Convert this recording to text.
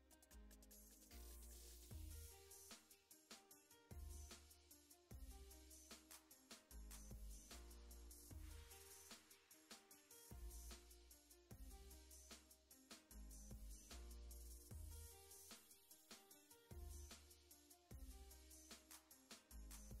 (no speech)